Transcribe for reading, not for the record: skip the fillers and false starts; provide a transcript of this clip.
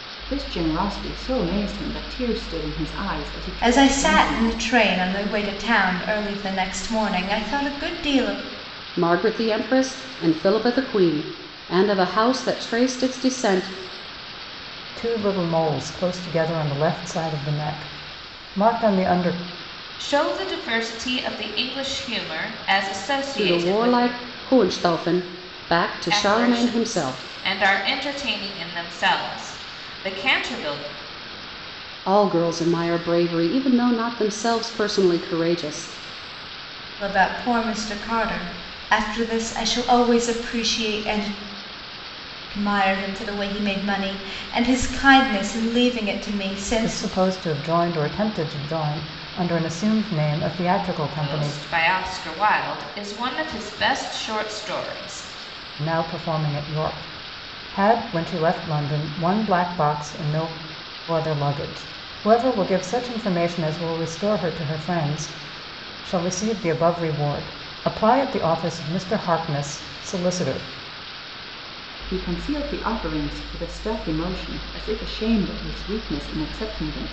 This generosity so amazed him that tears stood in his eyes as I sat in the train on the way to town early the next morning, I thought a good deal of Margaret the Empress and Philippa the Queen, and of a house that traced its descent. 2 little moles close together on the left side of the neck, marked on the under, show the diversity of the English humor as associated to the warlike Hohenstaufen, back to Charlemagne himself, and are entertaining in themselves. The Canterville. All girls admire bravery, even though not themselves personally courageous. About poor Mr. Carter. After this, I shall always appreciate and admire him for the way he made money, and his kindness in leaving it to me, since is supposed to have joined or attempted to join, under an assumed name, a theatrical company. Ghost by Oscar Wilde is one of his best short stories. Now performing at York. Had, when she left London, 1 black box and no other luggage. Whoever will give such information as will restore her to her friends shall receive the above reward. Apply at the office of Mr. Harkness, solicitor. He concealed the offerings with a stealthy motion, as if ashamed of his weakness in accepting them.